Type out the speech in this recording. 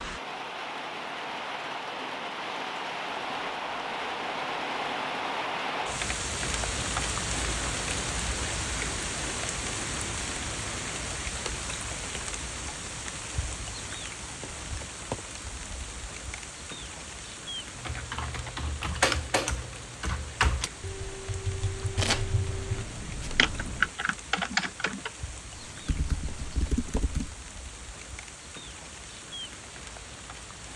(no speech)